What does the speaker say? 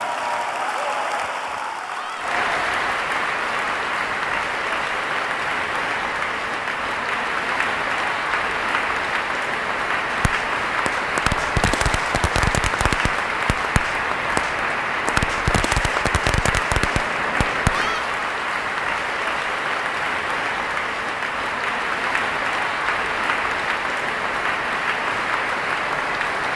(no speech)